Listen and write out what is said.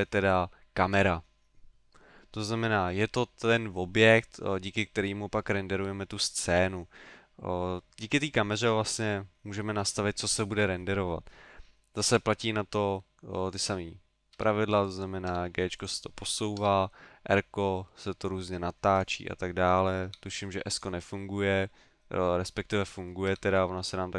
je teda kamera. To znamená, je to ten objekt, díky kterému pak renderujeme tu scénu. Díky té kameře vlastně můžeme nastavit, co se bude renderovat. Zase platí na to ty samé pravidla, to znamená G se to posouvá, R se to různě natáčí a tak dále. Tuším, že S nefunguje, respektive funguje, teda ona se nám tak